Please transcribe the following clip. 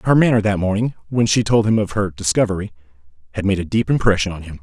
Her manner that morning, when she told him of her discovery, had made a deep impression on him.